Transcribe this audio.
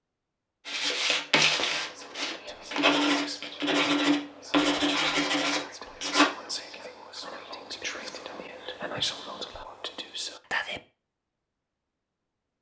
And I shall not allow him to do so.